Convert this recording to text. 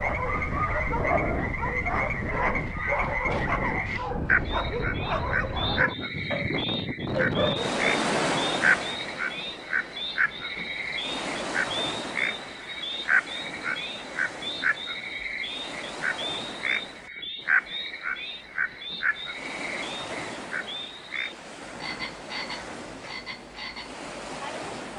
(no speech)